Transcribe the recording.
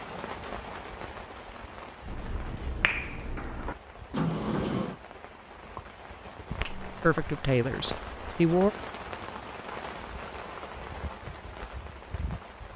Perfect with tailors. He wore